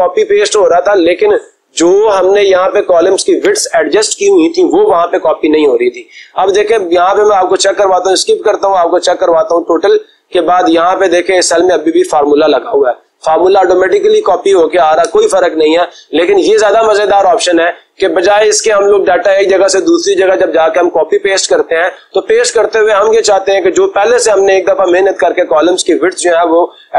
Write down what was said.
Copy paste हो रहा था, लेकिन जो हमने यहाँ पे कॉलम्स की विड्थ एडजस्ट की हुई थी वो वहां पे कॉपी नहीं हो रही थी। अब देखें यहाँ पे मैं आपको चेक करवाता हूँ, स्किप करता हूँ, आपको चेक करवाता हूँ टोटल के बाद। यहाँ पे देखें इस सेल में अभी भी फार्मूला लगा हुआ है, फार्मूला ऑटोमेटिकली कॉपी होके आ रहा, कोई फर्क नहीं है। लेकिन ये ज्यादा मजेदार ऑप्शन है कि बजाय इसके हम लोग डाटा एक जगह से दूसरी जगह जब जाके हम कॉपी पेस्ट करते हैं, तो पेस्ट करते हुए हम ये चाहते हैं कि जो पहले से हमने एक दफा मेहनत करके कॉलम्स की विड्थ जो है वो